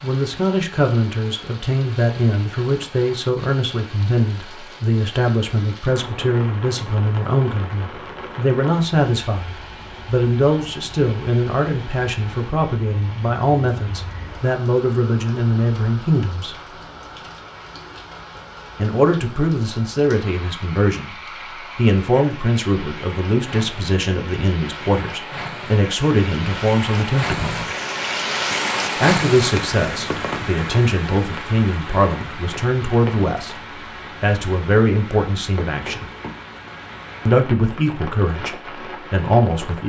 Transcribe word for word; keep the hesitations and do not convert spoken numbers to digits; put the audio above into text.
When the Scottish Covenanters obtained that end for which they so earnestly contended, the establishment of Presbyterian discipline in their own country, they were not satisfied, but indulged still in an ardent passion for propagating, by all methods, that mode of religion in the neighboring kingdoms. In order to prove the sincerity of his conversion, he informed Prince Rupert of the loose disposition of the enemy's quarters, and exhorted him to form some attempt upon them. After this success, the attention both of king and parliament was turned toward the west, as to a very important scene of action. Conducted with equal courage, and almost with